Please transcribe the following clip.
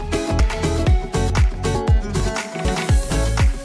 (no speech)